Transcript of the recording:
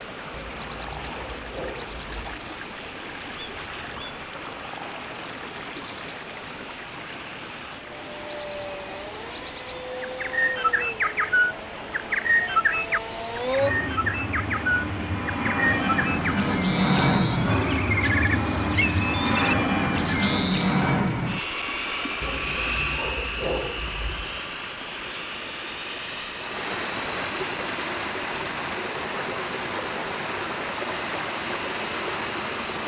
(no speech)